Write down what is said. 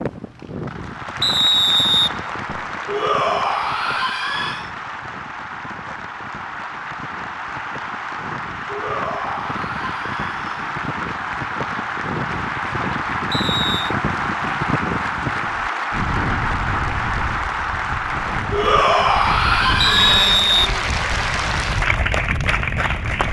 (no speech)